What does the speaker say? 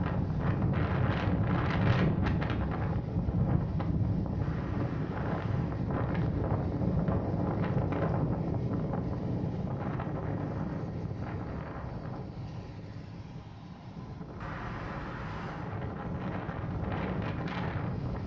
(no speech)